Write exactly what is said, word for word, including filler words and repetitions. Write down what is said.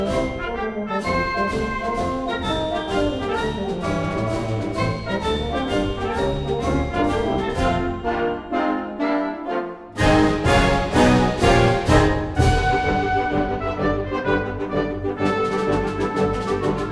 (no speech)